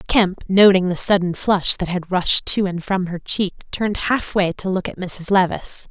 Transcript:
Kemp, noting the sudden flush that had rushed to and from her cheek, turned halfway to look at Mrs. Levis.